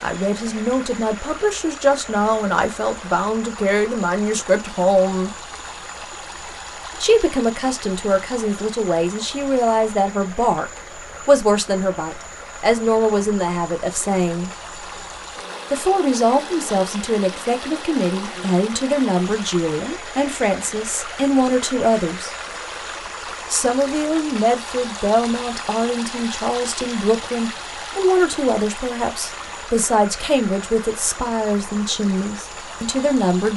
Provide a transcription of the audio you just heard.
I read his note at my publisher's just now, and I felt bound to carry the manuscript home. She had become accustomed to her cousin's little ways, and she realized that her bark was worse than her bite, as Norma was in the habit of saying. The four resolved themselves into an executive committee, adding to their number Julia and Frances and one or two others. Somerville, Medford, Belmont, Arlington, Charleston, Brooklyn, and one or two others perhaps, besides Cambridge with its spires and chimneys, and to their number